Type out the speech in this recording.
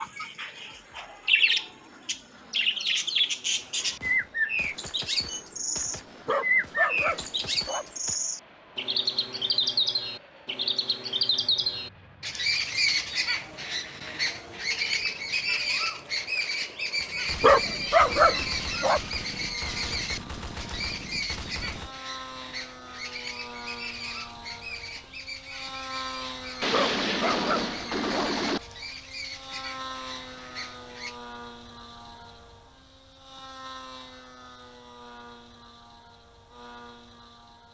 (no speech)